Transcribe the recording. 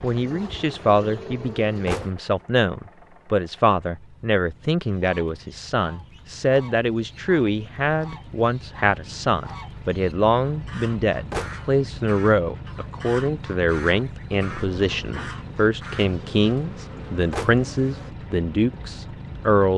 When he reached his father, he began making himself known, but his father, never thinking that it was his son, said that it was true he had once had a son, but he had long been dead, placed in a row according to their rank and position. First came kings, then princes, then dukes, earls,